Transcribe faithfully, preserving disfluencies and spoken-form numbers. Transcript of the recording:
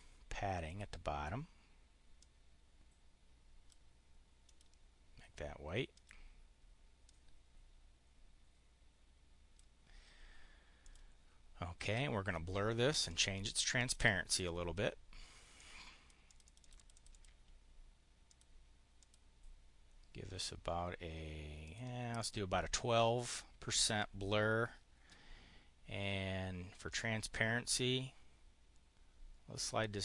padding at the bottom. Make that white. Okay, we're going to blur this and change its transparency a little bit. Give this about a, yeah, let's do about a twelve percent blur. And for transparency, let's slide this